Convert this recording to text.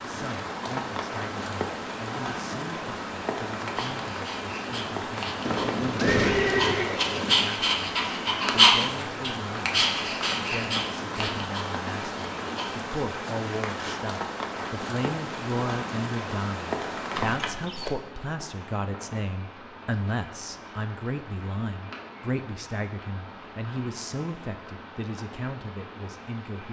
Some local tribesmen believe some people that is accomplished the simple thing will never accomplish the mastery. They get into the mines, get into getting them the mastery, to Fort all war stuff. The flame roar and you're done. That's how Fort Plaster got its name. Unless I'm greatly lying. Greatly staggered him, and he was so affected that his account of it was incoherent.